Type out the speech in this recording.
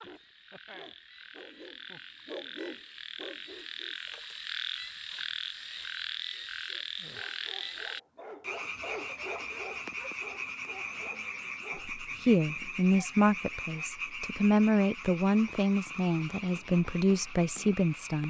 Here, in this marketplace, to commemorate the one famous man that has been produced by Siebenstein,